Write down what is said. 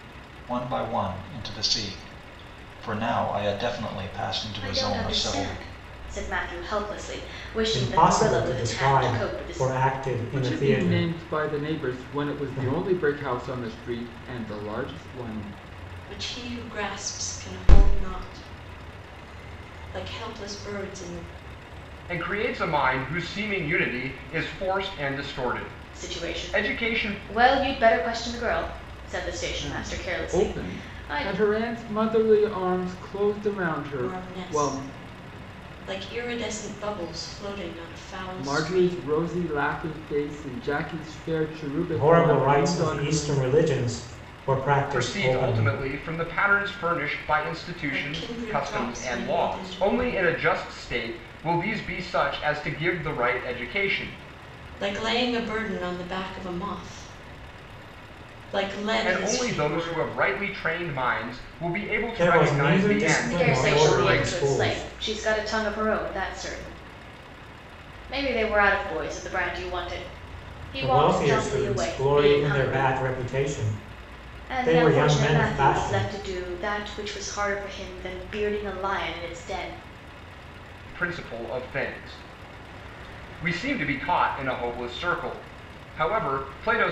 one by one, into the sea. For now I had definitely passed into a zone of settlement, said Matthew helplessly, wishing impossible that the to describe or acted in a theater. Named by the neighbors when it was the only brick house on the street and the largest one. Which he who grasps can hold not, like helpless birds in the... It creates a mind whose seeming unity is forced and distorted. Situation. Education. Well, you'd better question the girl, said the station master carelessly. Open, and her aunt's motherly arms closed around her, while like iridescent bubbles floating on a foul Marjorie's screen. Rosy laughing face and Jackie's fair cherubic horrible rites of Eastern religions were practiced proceed ultimately from the patterns furnished by institutions, customs, and laws. Only in a just state will these be such as to give the right education. Like laying a burden on the back of a moth. Like lead. And only those who have rightly trained minds will be able to recognize the end. I dare say she'll be able to explain. She's got a tongue of her own, that's certain. Maybe they were out of boys of the brand you wanted. He walked stealthily away, glory in their bad reputation. And they were young men of fashion. Was left to do that which was harder for him than bearding a lion in its den. Principle of things. We seem to be caught in a hopeless circle. However, Plato's